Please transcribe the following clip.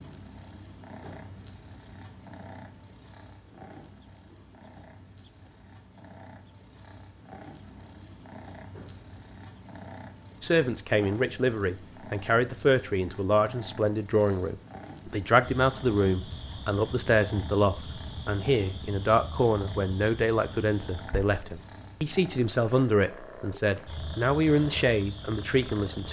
Servants came in rich livery, and carried the fir tree into a large and splendid drawing room. They dragged him out of the room, and up the stairs into the loft, and here, in a dark corner where no daylight could enter, they left him. He seated himself under it, and said, "Now we are in the shade, and the tree can listen